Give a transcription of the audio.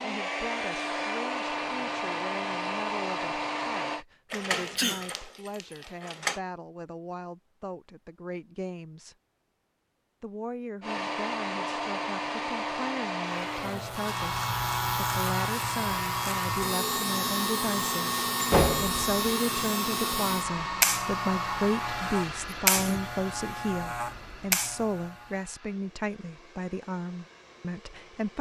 I have brought a strange creature wearing the metal of a hawk, whom it is my pleasure to have battle with a wild thoat at the great games. The warrior whose bell had struck up took inquiringly at Tar's Tarkus, but the latter sighed that I be left to my own devices, and so we returned to the plaza, with my great beast following close at heel, and Sola grasping me tightly by the arm, and